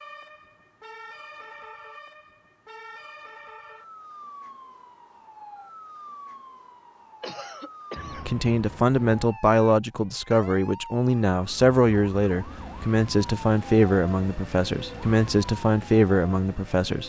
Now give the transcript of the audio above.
contained a fundamental biological discovery which only now, several years later, commences to find favor among the professors.